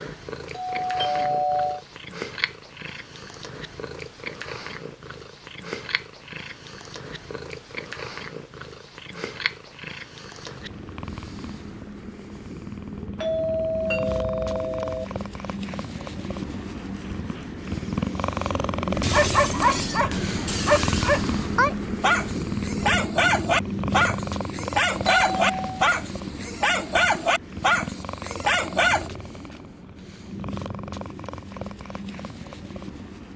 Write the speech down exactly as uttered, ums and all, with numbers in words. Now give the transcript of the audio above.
(no speech)